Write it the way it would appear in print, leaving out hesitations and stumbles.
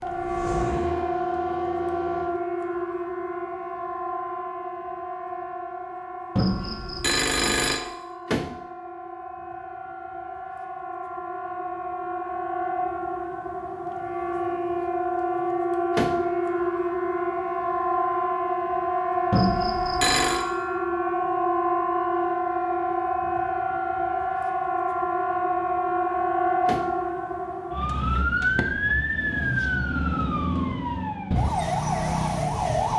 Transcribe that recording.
(no speech)